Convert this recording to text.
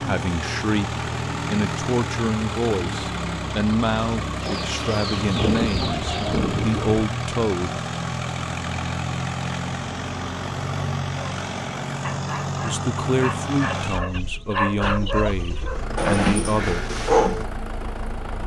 having shrieked in a torturing voice and mouthed extravagant names, the old toad. Was the clear flute tones of a young brave, and the other